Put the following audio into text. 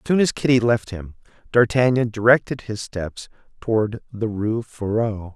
Soon as Kitty left him, D'Artagnan directed his steps toward the Rue Férou.